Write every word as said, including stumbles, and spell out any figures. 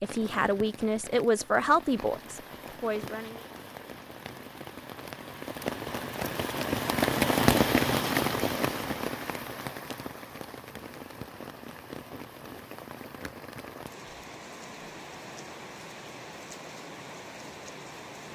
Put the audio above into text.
If he had a weakness, it was for healthy boys. Boys running.